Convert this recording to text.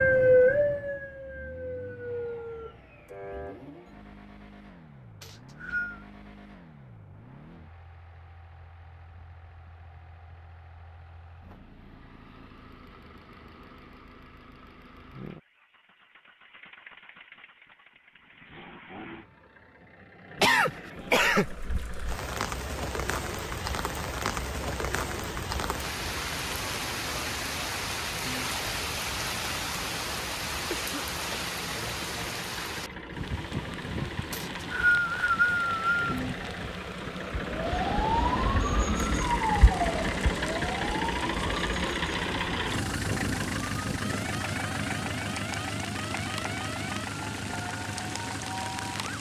(no speech)